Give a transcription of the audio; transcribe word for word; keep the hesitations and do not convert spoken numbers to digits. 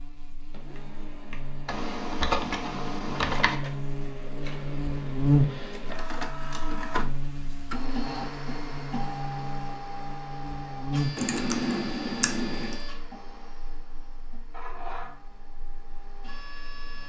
(no speech)